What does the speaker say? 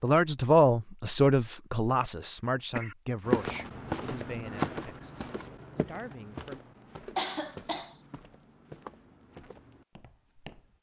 The largest of all, a sort of colossus, marched on Gavroche, his bayonet fixed. Starving for...